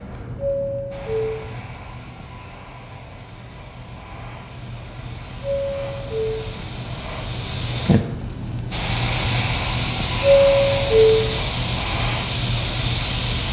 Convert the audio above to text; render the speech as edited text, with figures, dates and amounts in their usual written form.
Yep.